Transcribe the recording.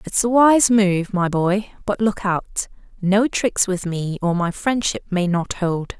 It's a wise move, my boy, but look out. No tricks with me or my friendship may not hold.